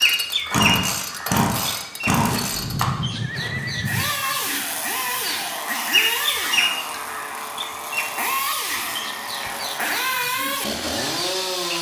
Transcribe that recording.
(no speech)